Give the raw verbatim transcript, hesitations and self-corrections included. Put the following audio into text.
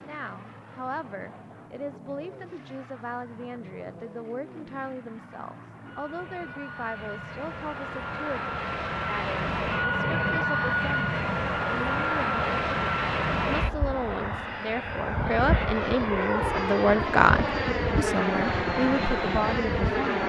Now, however, it is believed that the Jews of Alexandria did the work entirely themselves, although their Greek Bible is still called the Septuagint, that is, the scriptures of the Septuagint. Must the little ones, therefore, grow up in ignorance of the Word of God. Somewhere, we would put the body of the